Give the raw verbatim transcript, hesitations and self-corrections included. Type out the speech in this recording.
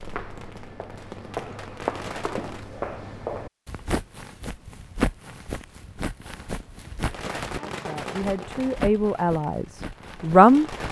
We had two able allies, Rum